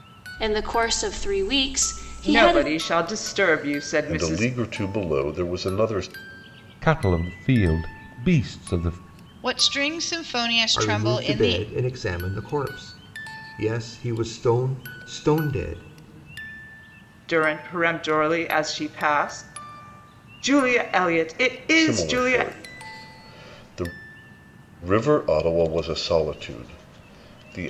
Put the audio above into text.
In the course of 3 weeks, Nobody shall disturb you, said Mrs. And a league or two below there was another. Cattle of the field, beasts of the... What strings Symphonius tremble in the... bed and examined the corpse. Yes, he was stone dead. Durant peremptorily as she passed. Julia Eliot, it is Similar Julia... Story. The river Ottawa was a solitude. The